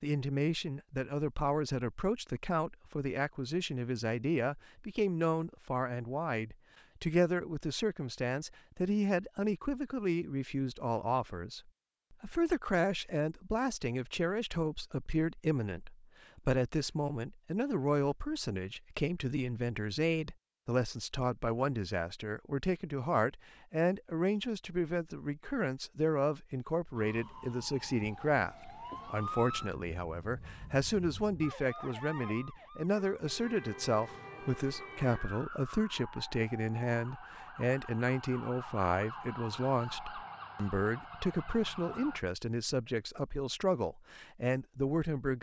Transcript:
The intimation that other powers had approached the Count for the acquisition of his idea became known far and wide, together with the circumstance that he had unequivocally refused all offers. A further crash and blasting of cherished hopes appeared imminent, but at this moment another royal personage came to the inventor's aid. The lessons taught by one disaster were taken to heart, and arrangements to prevent the recurrence thereof incorporated in the succeeding craft. Unfortunately, however, as soon as one defect was remedied, another asserted itself. With this capital, a third ship was taken in hand, and in 1905 it was launched. Württemberg took a personal interest in his subject's uphill struggle, and the Württemberg